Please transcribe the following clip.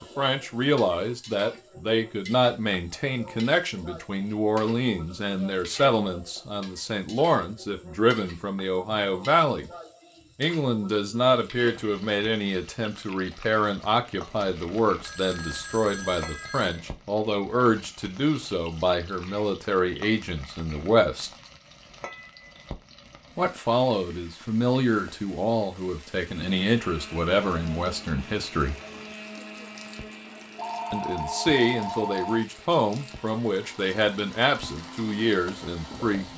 French realized that they could not maintain connection between New Orleans and their settlements on the St. Lawrence if driven from the Ohio Valley. England does not appear to have made any attempt to repair and occupy the works then destroyed by the French, although urged to do so by her military agents in the West. What followed is familiar to all who have taken any interest whatever in Western history. And in sea until they reached home, from which they had been absent 2 years and 3